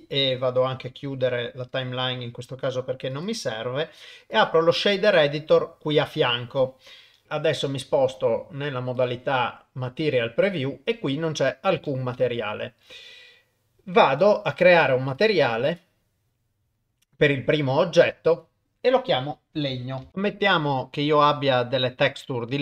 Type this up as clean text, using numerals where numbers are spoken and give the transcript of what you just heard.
e vado anche a chiudere la timeline in questo caso perché non mi serve, e apro lo shader editor qui a fianco. Adesso mi sposto nella modalità material preview e qui non c'è alcun materiale. Vado a creare un materiale per il primo oggetto e lo chiamo legno. Mettiamo che io abbia delle texture di